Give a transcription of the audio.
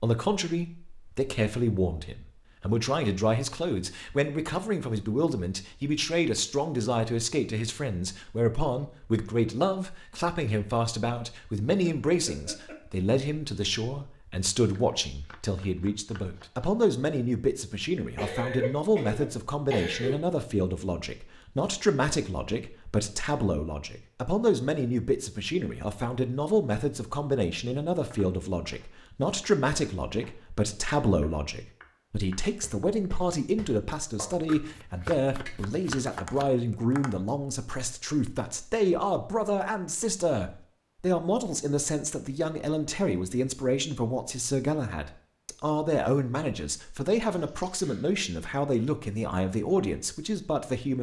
On the contrary, they carefully warned him and were trying to dry his clothes. When recovering from his bewilderment, he betrayed a strong desire to escape to his friends, whereupon, with great love, clapping him fast about, with many embracings, they led him to the shore and stood watching till he had reached the boat. Upon those many new bits of machinery are founded novel methods of combination in another field of logic, not dramatic logic, but tableau logic. Upon those many new bits of machinery are founded novel methods of combination in another field of logic, not dramatic logic, but tableau logic. But he takes the wedding party into the pastor's study, and there blazes at the bride and groom the long-suppressed truth that they are brother and sister. They are models in the sense that the young Ellen Terry was the inspiration for what Sir Galahad. Are their own managers, for they have an approximate notion of how they look in the eye of the audience, which is but the human